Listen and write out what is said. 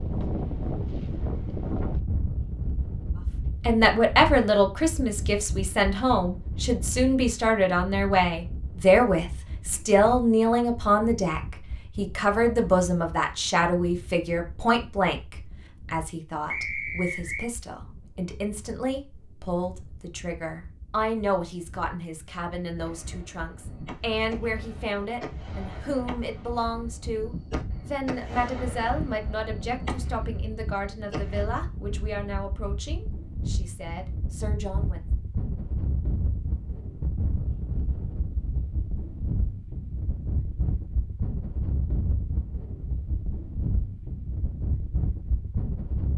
And that whatever little Christmas gifts we send home should soon be started on their way. Therewith, still kneeling upon the deck, he covered the bosom of that shadowy figure point blank, as he thought, with his pistol, and instantly pulled the trigger. I know what he's got in his cabin in those 2 trunks, and where he found it, and whom it belongs to. Then Mademoiselle might not object to stopping in the garden of the villa, which we are now approaching, she said. Sir John went.